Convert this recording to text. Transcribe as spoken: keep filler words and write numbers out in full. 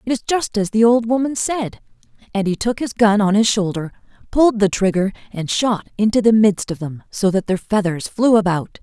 It is just as the old woman said." And he took his gun on his shoulder, pulled the trigger, and shot into the midst of them, so that their feathers flew about.